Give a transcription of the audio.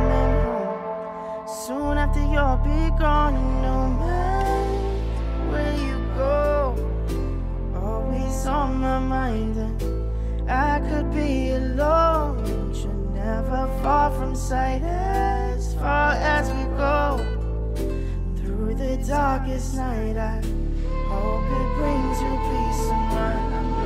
Soon after you'll be gone, no matter where you go, always on my mind. And I could be alone, and you're never far from sight. As far as we go through the darkest night, I hope it brings you peace of mind.